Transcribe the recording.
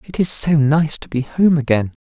It is so nice to be home again.